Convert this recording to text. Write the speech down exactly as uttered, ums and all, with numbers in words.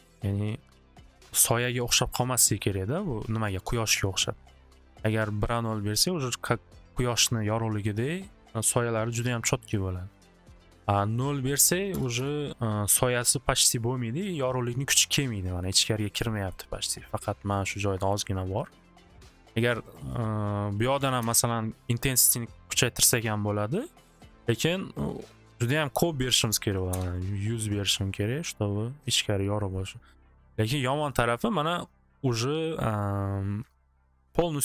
Ya'ni soyaga o'xshab qolmasligi kerak-da, bu nimaga, quyoshga o'xshab. Agar bir nol bersak, o'sha quyoshni yorug'ligidek soyalari juda ham chotki bo'ladi. A nol bersak, o'sha soyasi почти bo'lmaydi, yorug'likning kuchi kelmaydi. Mana ichkariga kirmayapti почти. Faqat mana shu joyda ozgina bor. Agar bu yoqdan ham masalan intensityni kuchaytirsak ham bo'ladi, lekin juda ham ko'p berishimiz kerak bo'ladi. yuz berishim kerak, чтобы ichkari yorug' bo'lishi. Lekin yomon tarafi mana уже полный